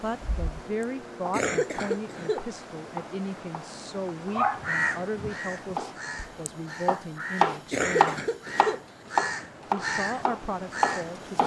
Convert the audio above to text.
But the very thought of pointing a pistol at anything so weak and utterly helpless was revolting in the extreme. We saw our products fall to the